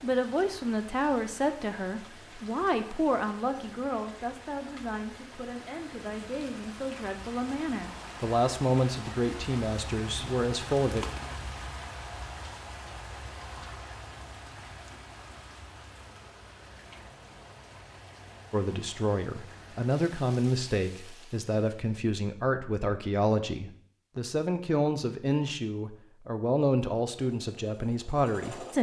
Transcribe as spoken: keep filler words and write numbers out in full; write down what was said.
But a voice from the tower said to her, "Why, poor unlucky girl, dost thou design to put an end to thy days in so dreadful a manner?" The last moments of the great tea masters were as full of it. For the destroyer. Another common mistake is that of confusing art with archaeology. The seven kilns of Enshu are well known to all students of Japanese pottery.